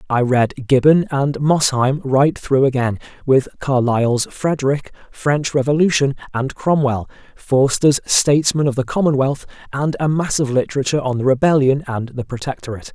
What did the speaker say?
I read Gibbon and Mosheim right through again, with Carlyle's Frederick, French Revolution and Cromwell, Forster's Statesmen of the Commonwealth, and a massive literature on the rebellion and the Protectorate.